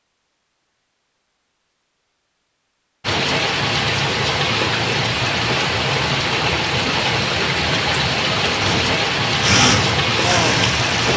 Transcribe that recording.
(no speech)